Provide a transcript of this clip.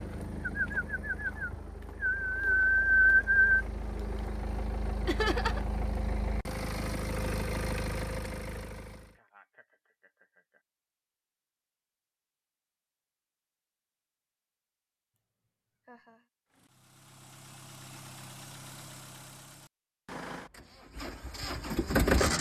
Haha.